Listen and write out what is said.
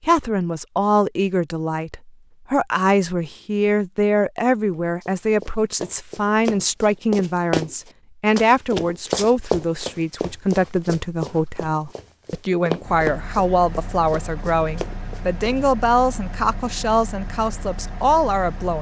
Catherine was all eager delight. Her eyes were here, there, everywhere as they approached its fine and striking environs, and afterwards drove through those streets which conducted them to the hotel. But you inquire how well the flowers are growing. The dingle bells and cockle shells and cowslips all are ablown.